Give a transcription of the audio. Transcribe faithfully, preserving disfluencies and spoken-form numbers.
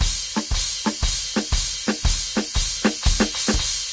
(no speech)